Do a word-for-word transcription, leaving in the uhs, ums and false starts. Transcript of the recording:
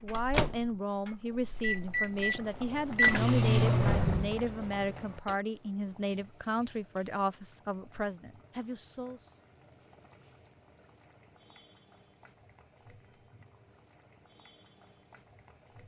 While in Rome, he received information that he had been nominated by the Native American Party in his native country for the office of president. Have you so